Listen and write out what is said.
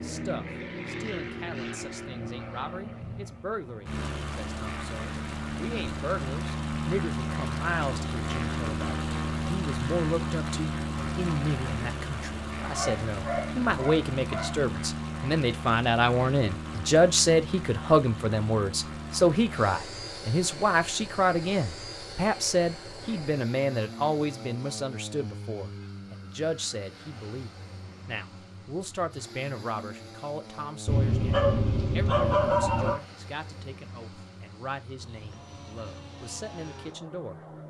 Stuff. Stealing cattle and such things ain't robbery. It's burglary, says Tom Sawyer. We ain't burglars. Niggers would come miles to hear Jim tell about it. He was more looked up to than any nigger in that country. I said no. He might wake and make a disturbance, and then they'd find out I weren't in. The judge said he could hug him for them words, so he cried. And his wife, she cried again. Pap said he'd been a man that had always been misunderstood before, and the judge said he believed him. Now, we'll start this band of robbers and call it Tom Sawyer's Gang. Everyone who wants to join has got to take an oath and write his name in blood. Was sitting in the kitchen door.